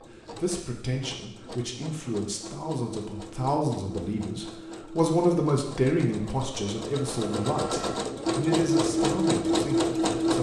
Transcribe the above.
This pretension, which influenced thousands upon thousands of believers, was one of the most daring impostures I ever saw in my life, and it is astounding to think